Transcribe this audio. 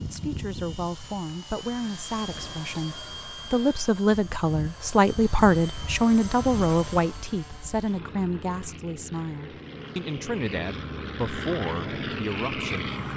Its features are well formed, but wearing a sad expression. The lips of livid color, slightly parted, showing a double row of white teeth set in a grim, ghastly smile. In Trinidad, before the eruption.